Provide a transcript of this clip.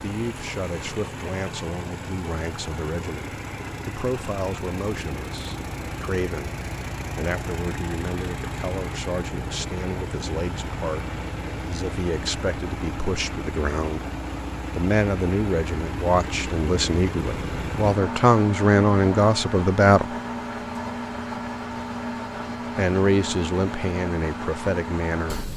Steve shot a swift glance along the blue ranks of the regiment. The profiles were motionless, craven, and afterward he remembered that the color sergeant was standing with his legs apart, as if he expected to be pushed to the ground. The men of the new regiment watched and listened eagerly, while their tongues ran on in gossip of the battle. Ben raised his limp hand in a prophetic manner.